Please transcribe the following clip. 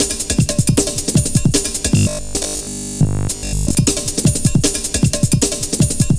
(no speech)